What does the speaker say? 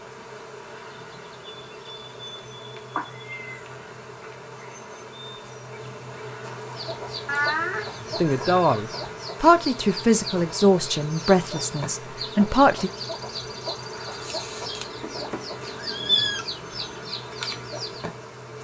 I think it does. Partly through physical exhaustion and breathlessness, and partly...